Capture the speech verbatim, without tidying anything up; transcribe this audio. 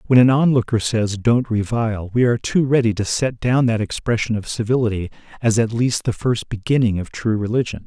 When an onlooker says, "Don't revile," we are too ready to set down that expression of civility as at least the first beginning of true religion.